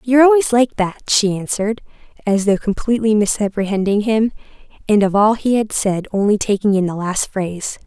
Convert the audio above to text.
"You're always like that," she answered, as though completely misapprehending him, and of all he had said only taking in the last phrase.